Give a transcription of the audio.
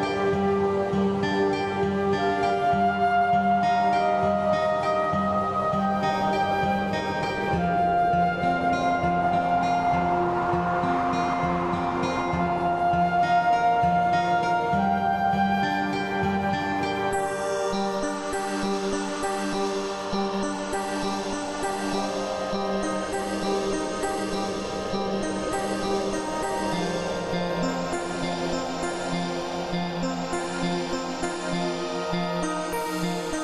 (no speech)